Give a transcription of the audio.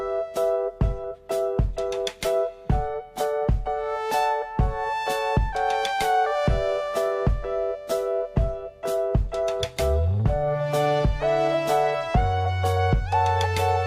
(no speech)